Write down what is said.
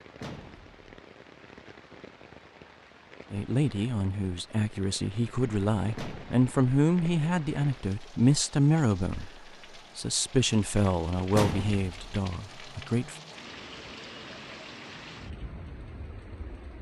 A lady on whose accuracy he could rely, and from whom he had the anecdote, Mr. Marrowbone. Suspicion fell on a well-behaved dog, a great